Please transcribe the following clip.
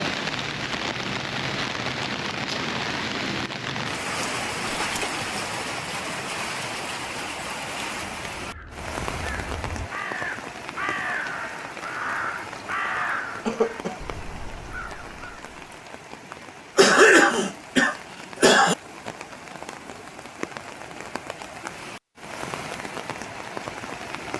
(no speech)